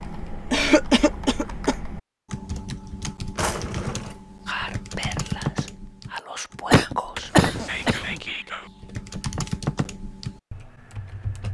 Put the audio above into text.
Perlas a los puercos.